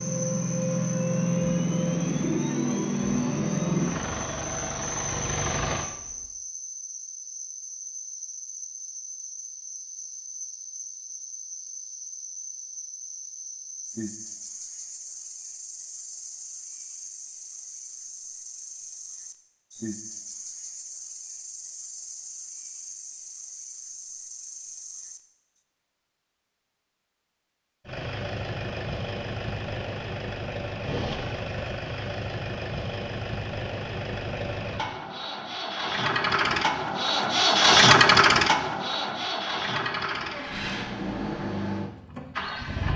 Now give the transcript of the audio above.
(no speech)